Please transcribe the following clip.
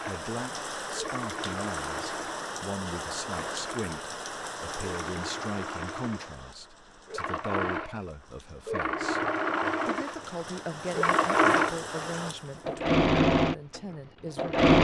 Her black, sparkling eyes, one with a slight squint, appeared in striking contrast to the dull pallor of her face. The difficulty of getting an equitable arrangement between landlord and tenant is